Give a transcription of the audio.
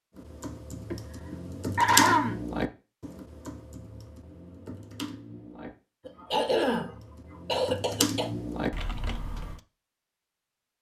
(no speech)